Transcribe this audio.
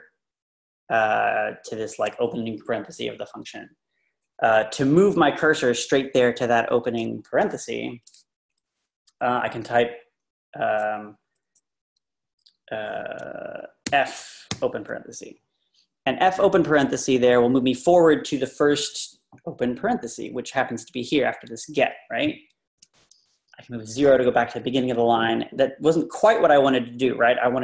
to this like opening parenthesis of the function. To move my cursor straight there to that opening parenthesis, I can type F open parenthesis. And F open parenthesis there will move me forward to the first open parenthesis, which happens to be here after this get, right? I can move 0 to go back to the beginning of the line. That wasn't quite what I wanted to do, right? I wanted